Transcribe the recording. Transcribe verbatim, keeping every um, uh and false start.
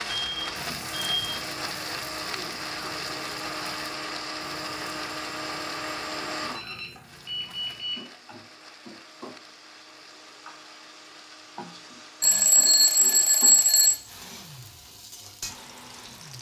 (no speech)